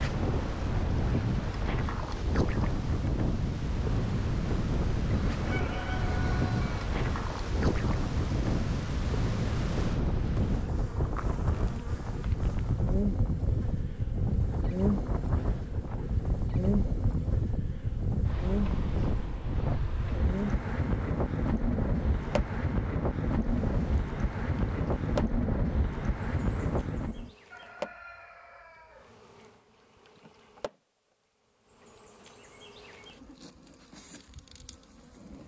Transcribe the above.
(no speech)